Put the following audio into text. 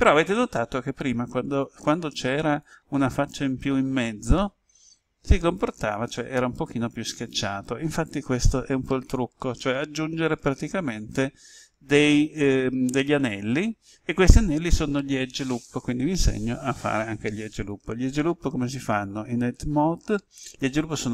Però avete notato che prima, quando c'era una faccia in più in mezzo, si comportava, cioè era un pochino più schiacciato. Infatti questo è un po' il trucco, cioè aggiungere praticamente degli anelli, e questi anelli sono gli edge loop, quindi vi insegno a fare anche gli edge loop. Gli edge loop come si fanno? In Edit Mode, gli edge loop sono